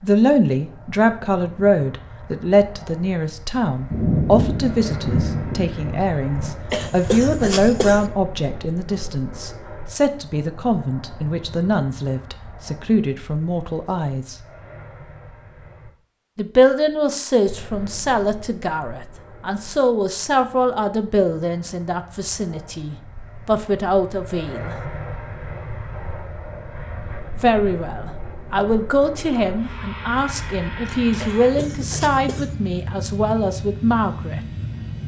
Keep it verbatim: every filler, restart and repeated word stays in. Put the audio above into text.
The lonely, drab-coloured road that led to the nearest town offered to visitors taking airings a view of a low brown object in the distance, said to be the convent in which the nuns lived, secluded from mortal eyes. The building was searched from cellar to garret, and so were several other buildings in that vicinity, but without avail. Very well, I will go to him and ask him if he is willing to side with me as well as with Margaret.